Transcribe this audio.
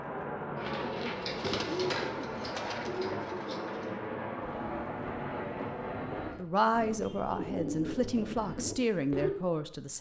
rise over our heads in flitting flocks, steering their course to the